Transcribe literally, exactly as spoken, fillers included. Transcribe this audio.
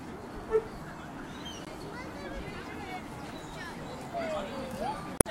(no speech)